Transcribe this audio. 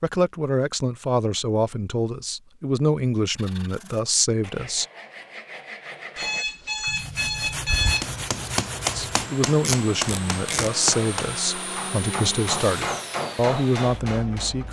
Recollect what our excellent Father so often told us. It was no Englishman that thus saved us. It was no Englishman that thus saved us. Monte Cristo started. All, he was not the man you seek